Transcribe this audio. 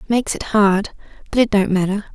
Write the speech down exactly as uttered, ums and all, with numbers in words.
Makes it hard, but it don't matter.